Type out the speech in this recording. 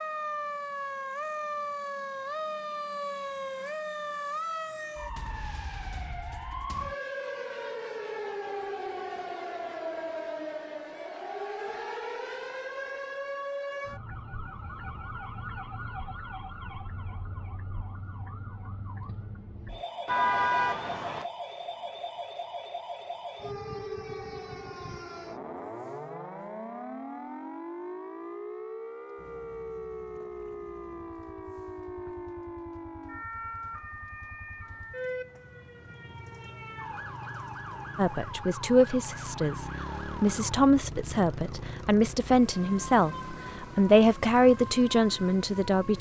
Herbert with two of his sisters, Mrs. Thomas Fitzherbert and Mr. Fenton himself, and they have carried the two gentlemen to the Derby